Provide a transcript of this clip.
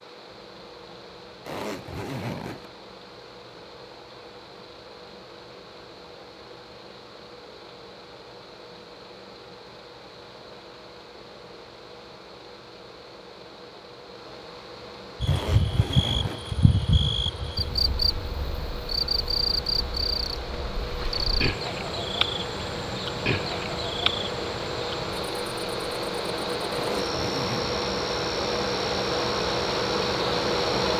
(no speech)